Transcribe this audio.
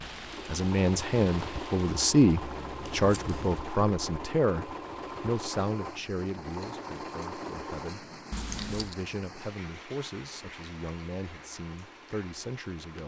As a man's hand over the sea, charged with both promise and terror, no sound of chariot wheels from earth or heaven, no vision of heavenly horses such as a young man had seen 30 centuries ago,